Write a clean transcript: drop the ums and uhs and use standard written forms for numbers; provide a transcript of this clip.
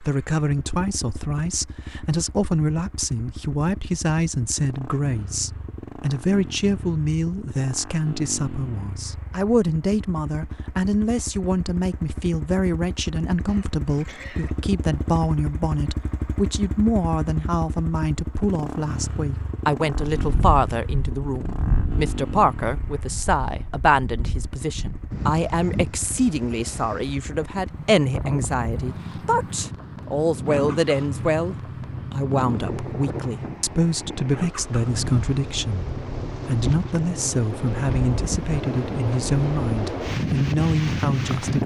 though recovering twice or thrice, and as often relapsing, he wiped his eyes and said grace. And a very cheerful meal their scanty supper was. "I would indeed, mother, and unless you want to make me feel very wretched and uncomfortable, you'll keep that bow on your bonnet, which you'd more than half a mind to pull off last week." I went a little farther into the room. Mr. Parker, with a sigh, abandoned his position. "I am exceedingly sorry you should have had any anxiety, but all's well that ends well," I wound up weakly. Supposed to be vexed by this contradiction, and not the less so from having anticipated it in his own mind, and knowing how just it